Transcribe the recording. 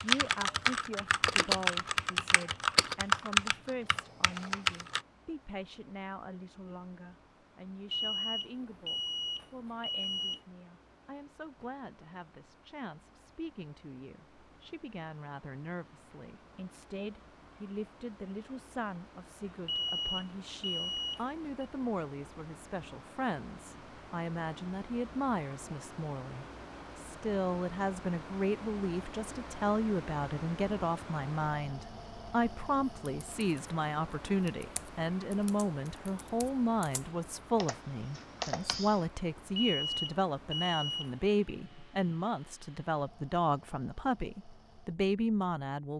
"You are pretty off the bowl," he said, "and from the first I knew you. Be patient now a little longer, and you shall have Ingeborg, for my end is near." "I am so glad to have this chance of speaking to you," she began rather nervously. Instead, he lifted the little son of Sigurd upon his shield. "I knew that the Morleys were his special friends. I imagine that he admires Miss Morley. Still, it has been a great relief just to tell you about it and get it off my mind." I promptly seized my opportunity, and in a moment her whole mind was full of me. Since while it takes years to develop the man from the baby, and months to develop the dog from the puppy, the baby monad will